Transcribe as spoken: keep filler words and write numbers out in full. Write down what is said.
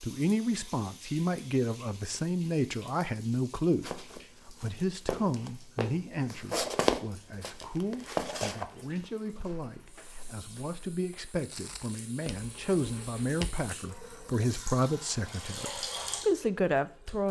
To any response he might give of the same nature I had no clue, but his tone when he answered was as cool and deferentially polite as was to be expected from a man chosen by Mayor Packer for his private secretary. Basically could have thrown